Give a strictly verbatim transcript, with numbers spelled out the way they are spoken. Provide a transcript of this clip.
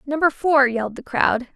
Number four, yelled the crowd.